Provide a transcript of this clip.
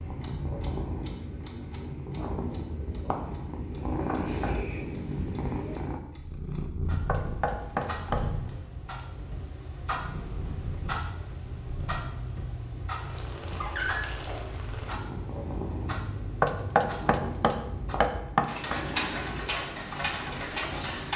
(no speech)